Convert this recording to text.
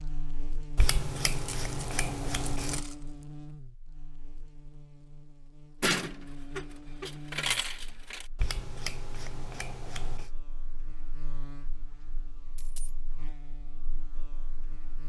(no speech)